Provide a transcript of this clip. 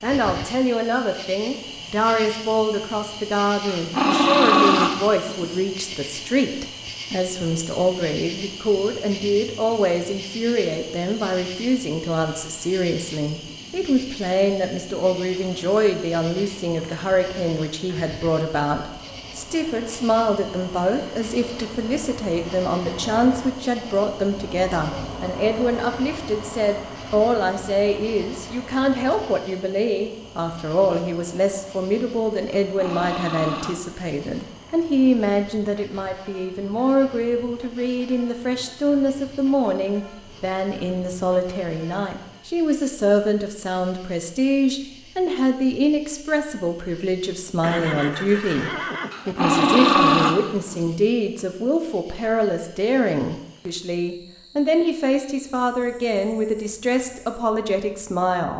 And I'll tell you another thing, Darius bawled across the garden. Assuredly his voice would reach the street. As for Mr. Orgreave, he could and did always infuriate them by refusing to answer seriously. It was plain that Mr. Orgreave enjoyed the unloosing of the hurricane which he had brought about. Stifford smiled at them both, as if to felicitate them on the chance which had brought them together. And Edwin, uplifted, said, "All I say is, you can't help what you believe." After all, he was less formidable than Edwin might have anticipated, and he imagined that it might be even more agreeable to read in the fresh stillness of the morning than in the solitary night. She was a servant of sound prestige, and had the inexpressible privilege of smiling on duty. It was as if he were witnessing deeds of wilful perilous daring. And then he faced his father again with a distressed apologetic smile.